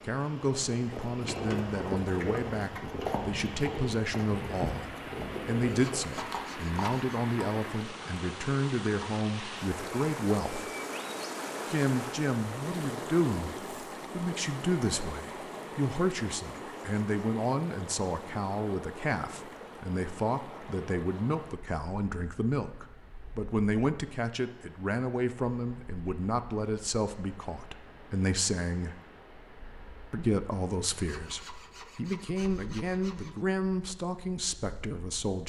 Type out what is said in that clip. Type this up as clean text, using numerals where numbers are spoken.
Karam Gosain promised them that on their way back they should take possession of all, and they did so, and mounted on the elephant and returned to their home with great wealth. Jim, what are you doing? What makes you do this way? You'll hurt yourself. And they went on and saw a cow with a calf, and they thought that they would milk the cow and drink the milk. But when they went to catch it, it ran away from them and would not let itself be caught. And they sang, "Forget all those fears." He became again the grim, stalking specter of a soldier.